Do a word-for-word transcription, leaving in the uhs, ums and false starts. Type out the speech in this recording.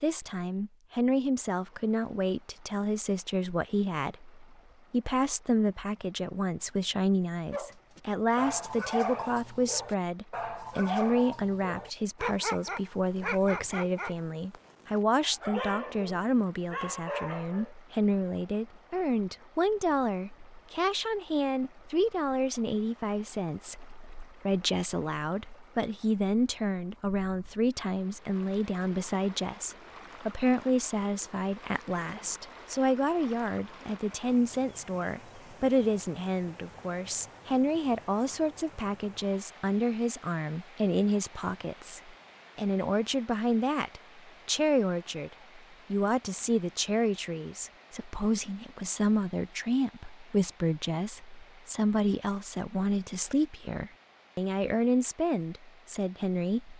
This time, Henry himself could not wait to tell his sisters what he had. He passed them the package at once with shining eyes. At last, the tablecloth was spread, and Henry unwrapped his parcels before the whole excited family. "I washed the doctor's automobile this afternoon," Henry related. "Earned one dollar. Cash on hand, three dollars and eighty-five cents, read Jess aloud. But he then turned around three times and lay down beside Jess, apparently satisfied at last. "So I got a yard at the ten-cent store, but it isn't hemmed, of course." Henry had all sorts of packages under his arm and in his pockets. "And an orchard behind that. Cherry orchard. You ought to see the cherry trees." "Supposing it was some other tramp," whispered Jess. "Somebody else that wanted to sleep here." "I earn and spend," said Henry.